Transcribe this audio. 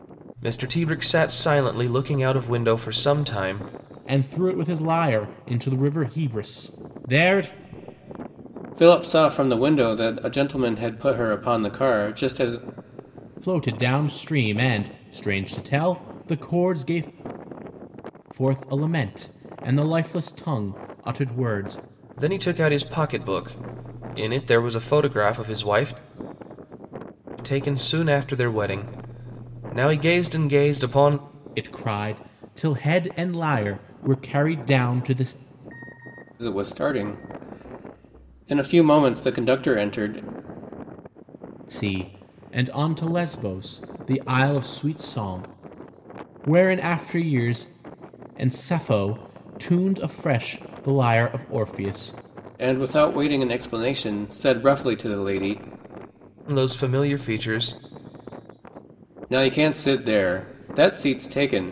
Mr. Tebrick sat silently looking out of window for some time, and threw it with his lyre into the river Hebrus. There it... Philip saw from the window that a gentleman had put her upon the car, just as it floated downstream, and, strange to tell, the chords gave forth a lament, and the lifeless tongue uttered words. Then he took out his pocketbook. In it there was a photograph of his wife, taken soon after their wedding. Now he gazed and gazed upon it, cried, till head and lyre were carried down to the... As it was starting. In a few moments the conductor entered. Sea, and on to Lesbos, the isle of sweet song, where in after years and Sappho tuned afresh the lyre of Orpheus. And without waiting an explanation, said roughly to the lady, those familiar features, "Now you can't sit there. That seat's taken."